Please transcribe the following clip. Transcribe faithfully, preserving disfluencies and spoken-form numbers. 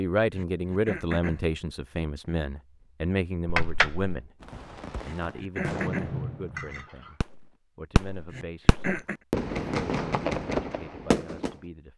Be right in getting rid of the lamentations of famous men and making them over to women, and not even to women who are good for anything, or to men of a baser sort, educated by us to be the